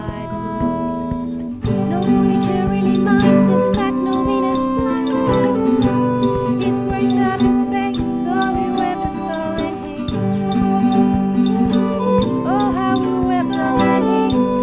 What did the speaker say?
(no speech)